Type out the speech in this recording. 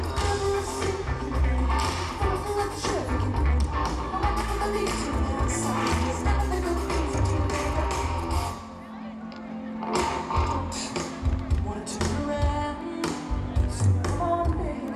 (no speech)